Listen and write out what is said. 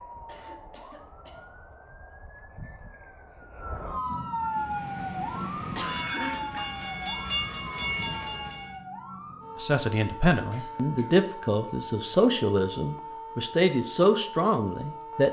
Necessity independently. The difficulties of socialism were stated so strongly that